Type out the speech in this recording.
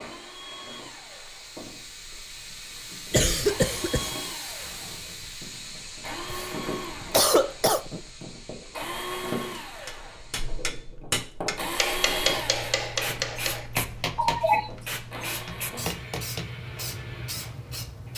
(no speech)